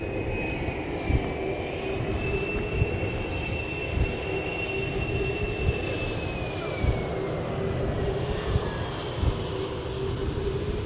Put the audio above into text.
(no speech)